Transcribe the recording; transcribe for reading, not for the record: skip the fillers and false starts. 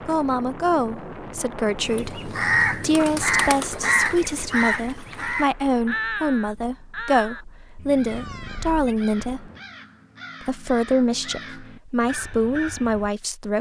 Go, Mama, go, said Gertrude. Dearest, best, sweetest mother, my own mother, go. Linda, darling Linda. A further mischief. My spoons, my wife's throat.